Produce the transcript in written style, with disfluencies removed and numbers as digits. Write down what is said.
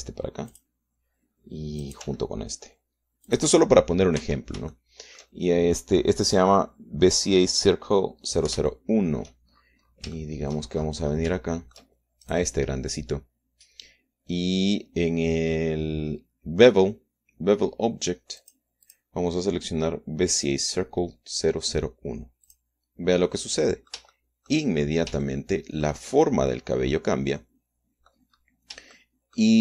este para acá y junto con este. Esto es solo para poner un ejemplo, ¿no? Y este se llama Bezier Circle 001. Y digamos que vamos a venir acá a este grandecito. Y en el Bevel Object vamos a seleccionar Bezier Circle 001. Vea lo que sucede. Inmediatamente la forma del cabello cambia. Y